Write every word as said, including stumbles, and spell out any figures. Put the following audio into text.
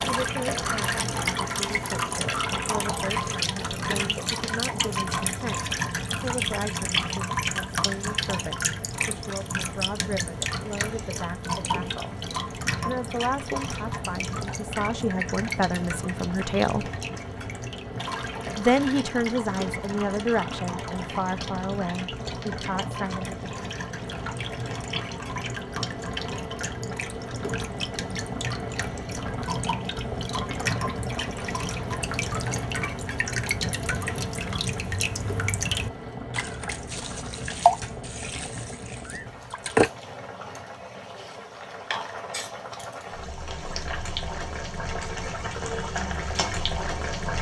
For the third time, after the request, for the third time, he could not give his consent, till the bridegroom should have slain the serpent, which dwelt in a broad river that flowed at the back of the castle. And as the last one passed by him, he saw she had one feather missing from her tail. Then he turned his eyes in the other direction, and far, far away, he caught sight of it.